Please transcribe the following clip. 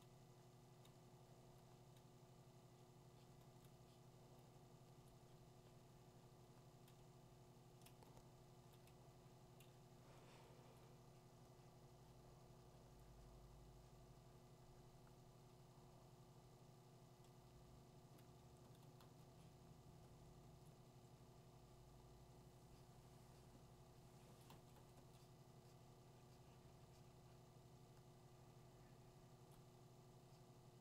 (no speech)